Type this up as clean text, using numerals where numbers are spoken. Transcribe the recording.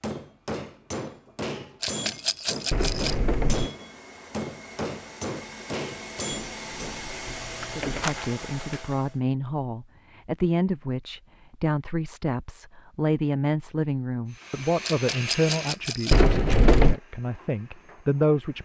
The detective into the broad main hall, at the end of which, down 3 steps, lay the immense living room. But what other internal attributes of such an object can I think than those which